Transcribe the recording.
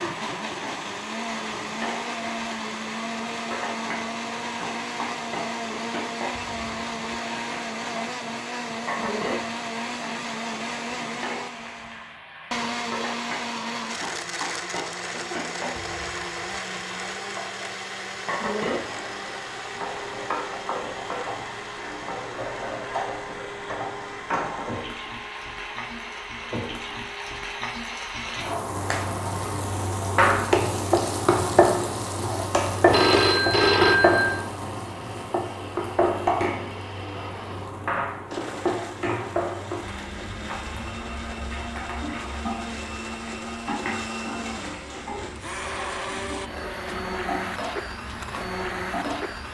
(no speech)